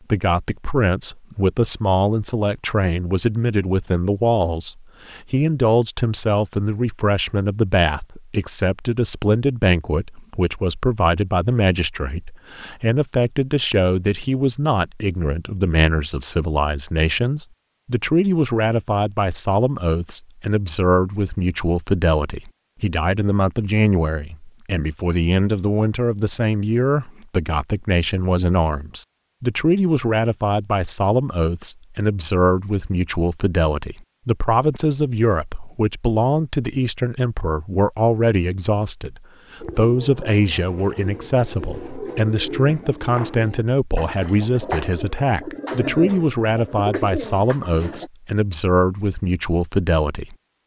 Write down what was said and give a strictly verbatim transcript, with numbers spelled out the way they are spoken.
The Gothic prince, with a small and select train, was admitted within the walls. He indulged himself in the refreshment of the bath, accepted a splendid banquet, which was provided by the magistrate, and affected to show that he was not ignorant of the manners of civilized nations. The treaty was ratified by solemn oaths and observed with mutual fidelity. He died in the month of January, and before the end of the winter of the same year, the Gothic nation was in arms. The treaty was ratified by solemn oaths and observed with mutual fidelity. The provinces of Europe, which belonged to the Eastern Emperor, were already exhausted. Those of Asia were inaccessible, and the strength of Constantinople had resisted his attack. The treaty was ratified by solemn oaths and observed with mutual fidelity.